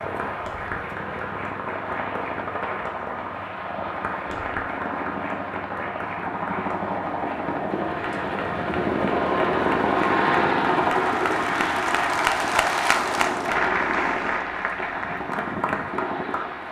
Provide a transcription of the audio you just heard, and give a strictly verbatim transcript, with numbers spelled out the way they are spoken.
(no speech)